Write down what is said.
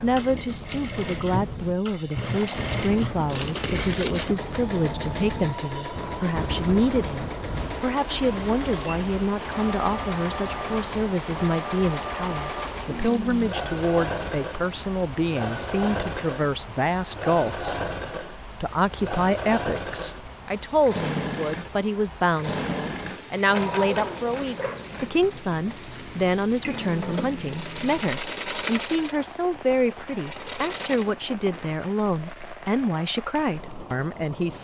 never to stoop with a glad thrill over the first spring flowers because it was his privilege to take them to her. Perhaps she needed him. Perhaps she had wondered why he had not come to offer her such poor service as might be in his power. The pilgrimage towards a personal being seemed to traverse vast gulfs, to occupy epochs. I told him he would, but he was bound to go. And now he's laid up for a week. The king's son, then on his return from hunting, met her, and seeing her so very pretty, asked her what she did there alone, and why she cried. And he